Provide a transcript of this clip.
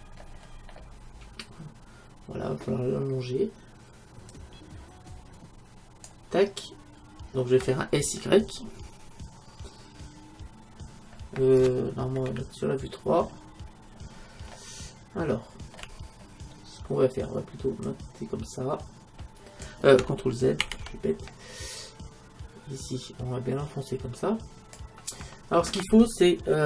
Voilà, il va falloir l'allonger. Tac. Donc je vais faire un SY. Normalement, sur la vue 3. Alors, ce qu'on va faire, on va plutôt noter comme ça. CTRL Z, je suis bête. Ici, on va bien l'enfoncer comme ça. Alors, ce qu'il faut, c'est